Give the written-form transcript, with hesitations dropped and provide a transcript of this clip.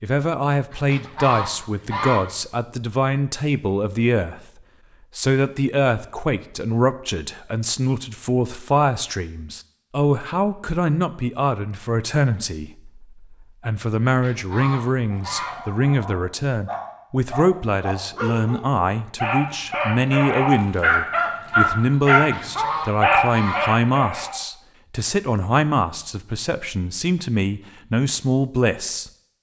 If ever I have played dice with the gods at the divine table of the earth, so that the earth quaked and ruptured and snorted forth fire streams, oh, how could I not be ardent for eternity, and for the marriage ring of rings, the ring of the return? With rope ladders learn I to reach many a window, with nimble legs that I climb high masts. To sit on high masts of perception seemed to me no small bliss.